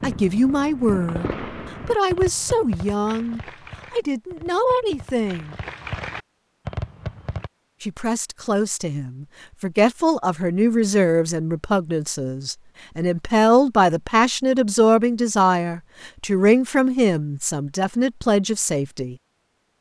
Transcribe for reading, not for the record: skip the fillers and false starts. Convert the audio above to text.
I give you my word. But I was so young. I didn't know anything. She pressed close to him, forgetful of her new reserves and repugnances, and impelled by the passionate, absorbing desire to wring from him some definite pledge of safety.